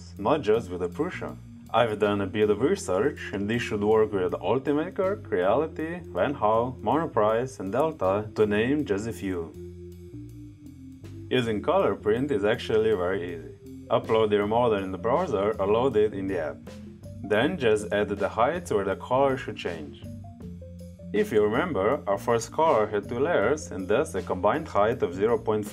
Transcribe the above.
not just with a Prusa. I've done a bit of research, and this should work with Ultimaker, Creality, Van Hal, Monoprice and Delta, to name just a few. Using color print is actually very easy. Upload your model in the browser or load it in the app. Then just add the heights where the color should change. If you remember, our first color had 2 layers and thus a combined height of 0.5.